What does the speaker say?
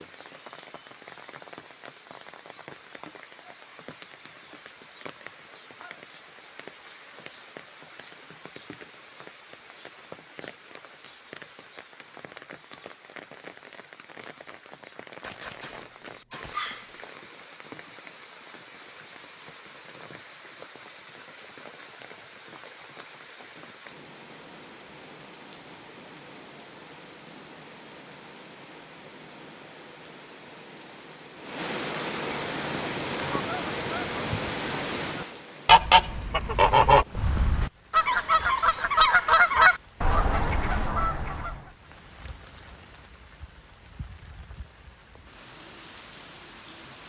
(no speech)